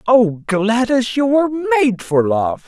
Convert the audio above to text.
Oh, Gladys, you're made for love.